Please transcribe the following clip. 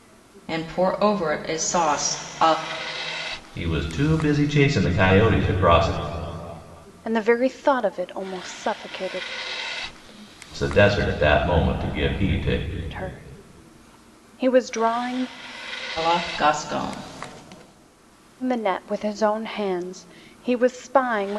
and pour over it a sauce of... He was too busy chasing the coyote to cross it. And the very thought of it almost suffocated. It's a desert at that moment to give heed to her. He was drawing Gascon the net with his own hands. He was spying